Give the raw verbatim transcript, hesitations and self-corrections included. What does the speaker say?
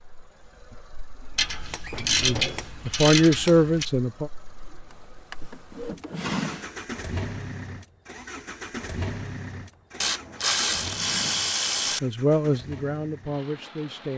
upon your servants and upon as well as the ground upon which they stand,